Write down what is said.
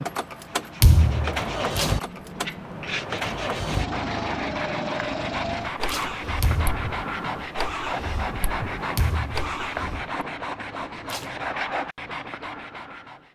(no speech)